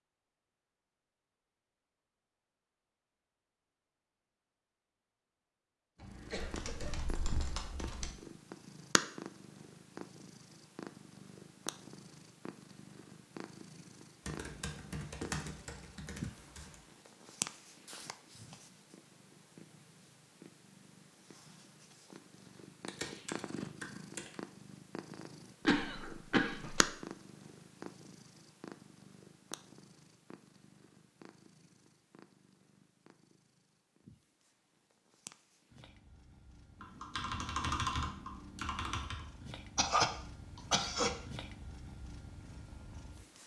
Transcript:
(no speech)